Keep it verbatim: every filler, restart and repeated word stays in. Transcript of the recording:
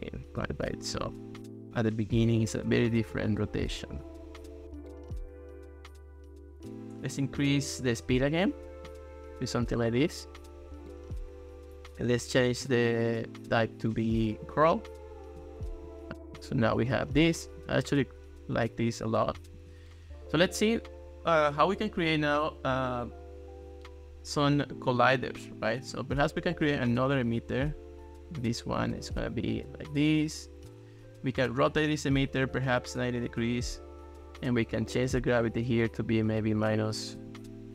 quite by itself. At the beginning, it's a very different rotation. Let's increase the speed again, do something like this. And let's change the type to be curl. So now we have this. I actually like this a lot. So let's see uh, how we can create now uh, some colliders, right? So perhaps we can create another emitter. This one is gonna be like this. We can rotate this emitter perhaps ninety degrees, and we can change the gravity here to be maybe minus